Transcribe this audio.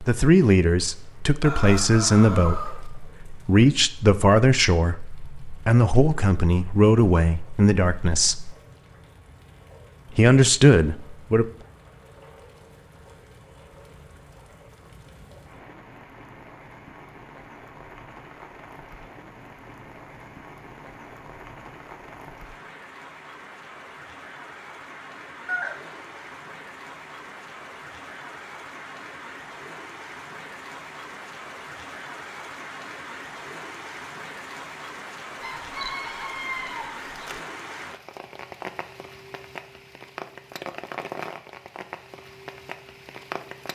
The 3 leaders took their places in the boat, reached the farther shore, and the whole company rowed away in the darkness. He understood what